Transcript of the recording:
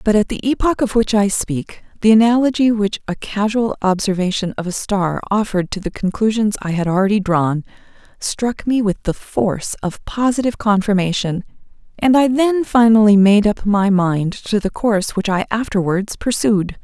But at the epoch of which I speak, the analogy which a casual observation of a star offered to the conclusions I had already drawn struck me with the force of positive confirmation, and I then finally made up my mind to the course which I afterwards pursued.